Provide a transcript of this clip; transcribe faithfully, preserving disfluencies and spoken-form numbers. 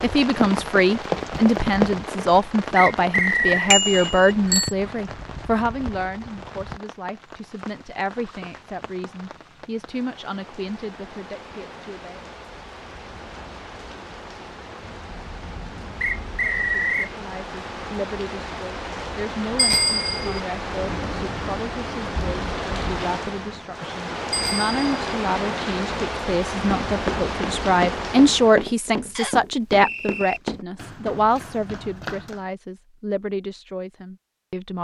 If he becomes free, independence is often felt by him to be a heavier burden than slavery, for having learned in the course of his life to submit to everything except reason, he is too much unacquainted with her dictates to obey. Liberty destroyed. There is no instance upon record of so prodigious growth and so rapid a destruction. The manner in which the latter change takes place is not difficult to describe. In short, he sinks to such a depth of wretchedness that while servitude brutalizes, liberty destroys him.